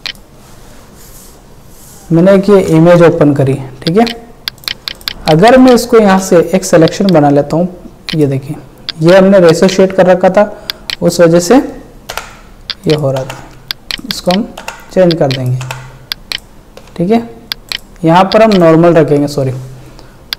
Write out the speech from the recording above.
मैंने एक ये इमेज ओपन करी, ठीक है। अगर मैं इसको यहाँ से एक सिलेक्शन बना लेता हूँ, ये देखिए ये हमने रेशो शेड कर रखा था, उस वजह से ये हो रहा था। इसको हम चेंज कर देंगे, ठीक है। यहाँ पर हम नॉर्मल रखेंगे, सॉरी,